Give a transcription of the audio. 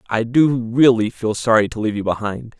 I do really feel sorry to leave you behind.